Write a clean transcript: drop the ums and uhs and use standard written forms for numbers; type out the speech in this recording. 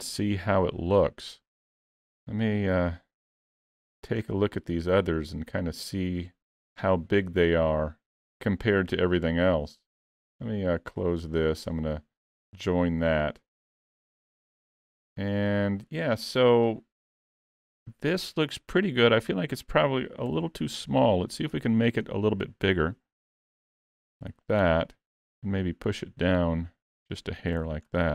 see how it looks. Let me take a look at these others and kind of see how big they are compared to everything else. Let me close this. I'm going to join that. And yeah, so this looks pretty good. I feel like it's probably a little too small. Let's see if we can make it a little bit bigger. Like that. And maybe push it down just a hair like that.